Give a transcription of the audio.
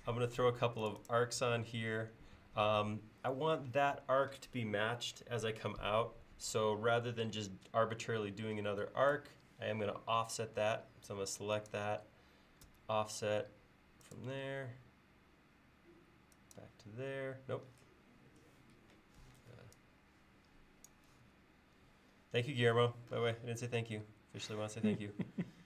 I'm going to throw a couple of arcs on here. I want that arc to be matched as I come out. So rather than just arbitrarily doing another arc, I am going to offset that. So I'm going to select that, offset from there, back to there. Nope. Thank you, Guillermo. By the way, I didn't say thank you. Officially want to say thank you.